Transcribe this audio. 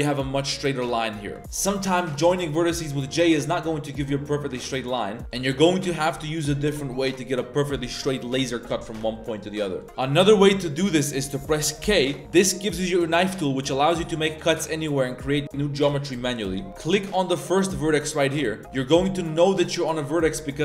you have a much straighter line here. Sometimes joining vertices with J is not going to give you a perfectly straight line, and you're going to have to use a different way to get a perfectly straight laser cut from one point to the other. Another way to do this is to press K. This gives you your knife tool, which allows you to make cuts anywhere and create new geometry manually. Click on the first vertex right here. You're going to know that you're on a vertex because